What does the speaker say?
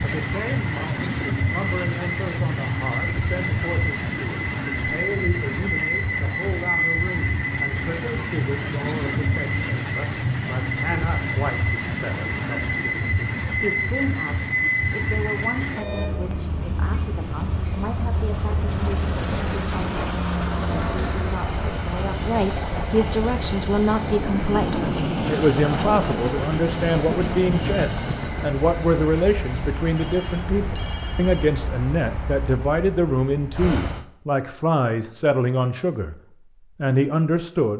The same slumbering enters on the heart, send forth his spirit. His tail illuminates the whole outer room, and trickles through the door of the bedchamber, but cannot quite dispel obscurity. Did Dame ask if there were 1 seconds which, if acted upon, might have the effect of making the country prosperous. If he be not personally upright, his directions will not be complied with. It was impossible to understand what was being said, and what were the relations between the different people, against a net that divided the room in 2, like flies settling on sugar, and he understood